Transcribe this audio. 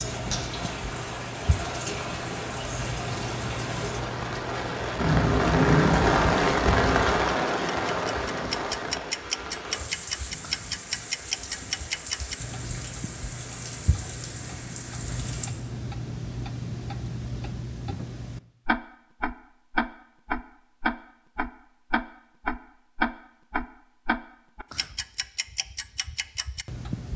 (no speech)